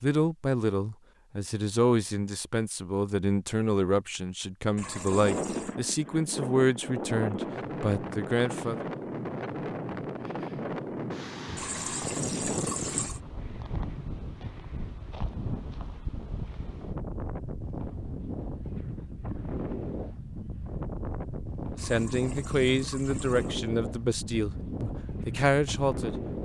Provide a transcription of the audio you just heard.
Little by little, as it is always indispensable that internal eruptions should come to the light, the sequence of words returned, but the grandfather... sending the quays in the direction of the Bastille. The carriage halted.